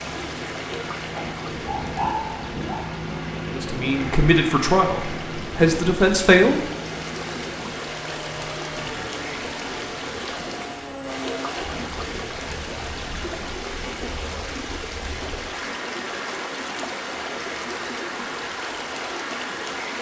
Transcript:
was to mean committed for trial. Has the defense failed?